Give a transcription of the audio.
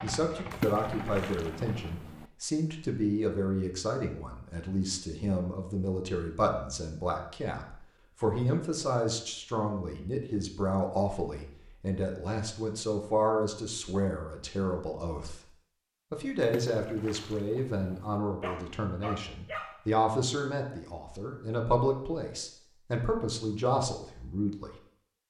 The subject that occupied their attention seemed to be a very exciting one, at least to him of the military buttons and black cap, for he emphasized strongly, knit his brow awfully, and at last went so far as to swear a terrible oath. A few days after this brave and honorable determination, the officer met the author in a public place, and purposely jostled him rudely.